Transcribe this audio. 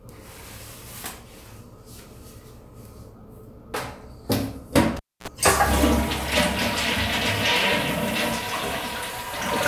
(no speech)